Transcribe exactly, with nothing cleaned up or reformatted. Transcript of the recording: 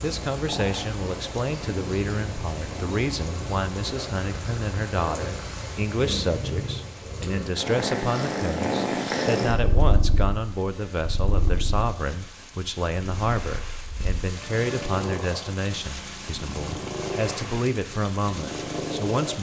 This conversation will explain to the reader in part the reason why Missus Huntington and her daughter, English subjects, and in distress upon the coast, had not at once gone on board the vessel of their sovereign which lay in the harbour, and been carried upon their destination, reasonable as to believe it for a moment. So once